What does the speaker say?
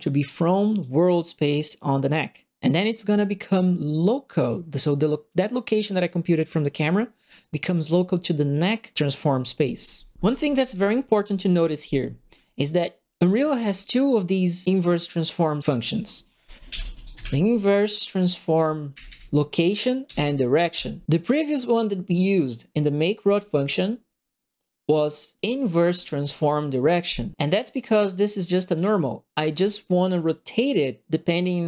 to be from world space on the NAC. And then it's going to become local. So that location that I computed from the camera becomes local to the NAC transform space. One thing that's very important to notice here is that Unreal has two of these inverse transform functions. The inverse transform location and direction. The previous one that we used in the make rod function was inverse transform direction. And that's because this is just a normal. I just want to rotate it depending